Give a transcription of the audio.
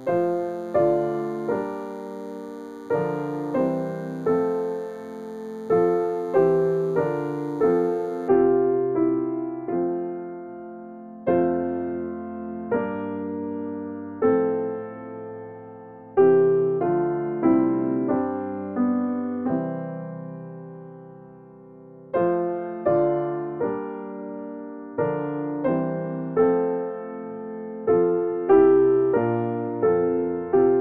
(no speech)